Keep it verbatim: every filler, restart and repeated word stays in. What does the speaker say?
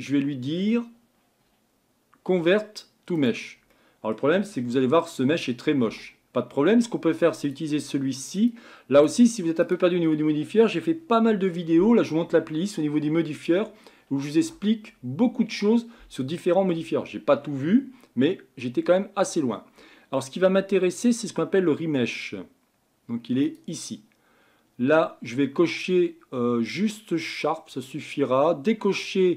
je vais lui dire convert to mesh. Alors le problème, c'est que vous allez voir, ce mesh est très moche. Pas de problème, ce qu'on peut faire, c'est utiliser celui-ci. Là aussi, si vous êtes un peu perdu au niveau des modifieurs, j'ai fait pas mal de vidéos. Là, je vous montre la playlist au niveau des modifieurs, où je vous explique beaucoup de choses sur différents modifieurs. Je n'ai pas tout vu, mais j'étais quand même assez loin. Alors, ce qui va m'intéresser, c'est ce qu'on appelle le remesh. Donc, il est ici. Là, je vais cocher euh, juste Sharp, ça suffira. Décocher